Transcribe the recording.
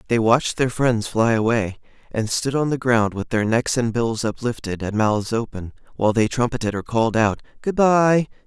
They watched their friends fly away, and stood on the ground with their necks and bills uplifted and mouths open, while they trumpeted or called out, "Goodbye!